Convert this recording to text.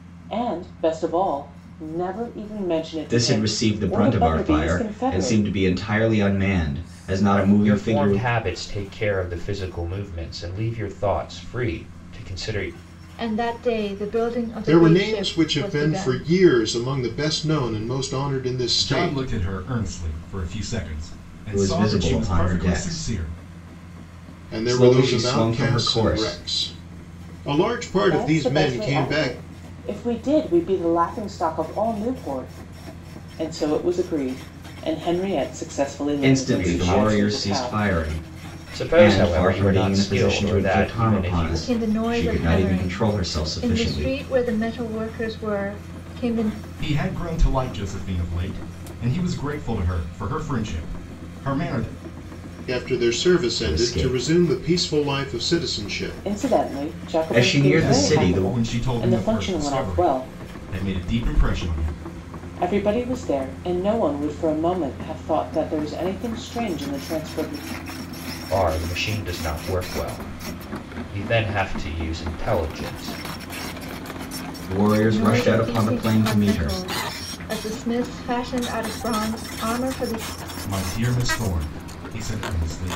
And, best of all, never even mention it to This had received the brunt of our fire and seemed to be entirely unmanned, as not a moving figure. Your formed habits take care of the physical movements and leave your thoughts free to consider. And that day, the building of the There were names which have been for years among the best known and most honored in this state. John looked at her earnestly for a few seconds and saw that she was perfectly sincere. And there were those of outcasts and wrecks. A large part of these men came back. If we did, we'd be the laughingstock of all Newport. And so it was agreed, and Henriette successfully led Instantly, the warriors ceased firing. Suppose, however, you were not skilled or that even if you... She could not even control herself sufficiently. In the street where the metal workers were, came the... He had grown to like Josephine of late, and he was grateful to her for her friendship. Her manner... After their service ended, to resume the peaceful life of citizenship. Incidentally, Jacobin as she neared the city, when she told him the function went off well. That made a deep impression on him. Everybody was there, and no one would for a moment have thought that there was anything strange in the transfer. Or the machine does not work well. You then have to use intelligence. The warriors rushed out upon the plain to meet her. As the smiths fashioned out of bronze armor for the... My dear Miss Thorne, he said earnestly,